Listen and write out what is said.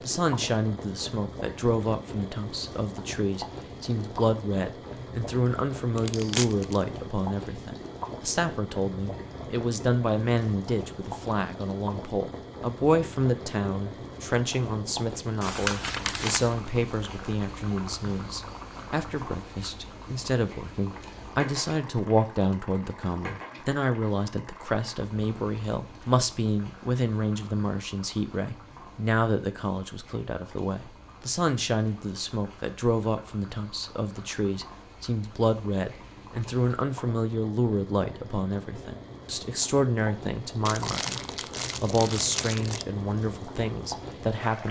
The sun shining through the smoke that drove up from the tops of the trees seemed blood red, and threw an unfamiliar lurid light upon everything. A sapper told me it was done by a man in a ditch with a flag on a long pole. A boy from the town, trenching on Smith's Monopoly, was selling papers with the afternoon's news. After breakfast, instead of working, I decided to walk down toward the common. Then I realized that the crest of Maybury Hill must be within range of the Martian's heat ray, now that the college was cleared out of the way. The sun shining through the smoke that drove up from the tops of the trees seemed blood red, and threw an unfamiliar lurid light upon everything. The most extraordinary thing, to my mind, of all the strange and wonderful things that happened